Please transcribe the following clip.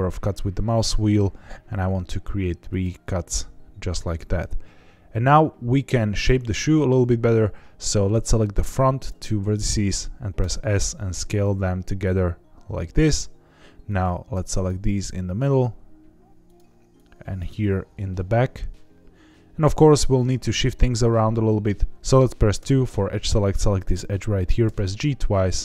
of cuts with the mouse wheel, and I want to create 3 cuts just like that. And now we can shape the shoe a little bit better. So let's select the front 2 vertices and press S and scale them together like this. Now let's select these in the middle and here in the back. And of course we'll need to shift things around a little bit. So let's press 2 for edge select, select this edge right here, press G twice,